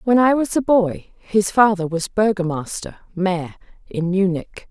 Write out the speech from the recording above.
When I was a boy, his father was burgomaster, mayor, in Munich.